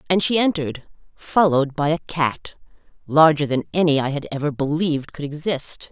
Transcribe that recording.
and she entered, followed by a cat, larger than any I had ever believed could exist.